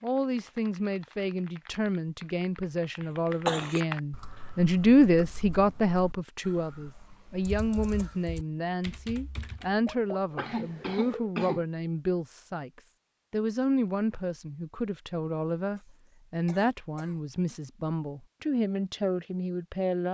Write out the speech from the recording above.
All these things made Fagin determined to gain possession of Oliver again, and to do this he got the help of two others, a young woman named Nancy and her lover, a brutal robber named Bill Sikes. There was only one person who could have told Oliver, and that one was Mrs. Bumble. To him and told him he would pay a